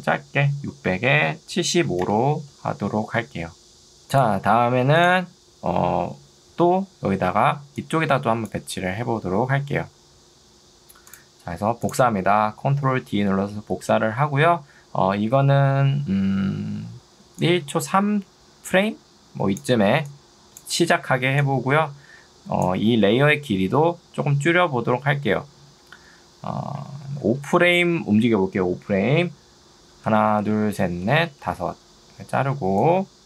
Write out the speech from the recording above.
짧게 600에 75로 하도록 할게요. 자, 다음에는 또 여기다가 이쪽에다도 한번 배치를 해보도록 할게요. 자, 그래서 복사합니다. Ctrl D 눌러서 복사를 하고요. 이거는 1초 3프레임 뭐 이쯤에 시작하게 해보고요. 이 레이어의 길이도 조금 줄여보도록 할게요. 5프레임 움직여 볼게요. 5프레임 하나 둘 셋 넷 다섯 자르고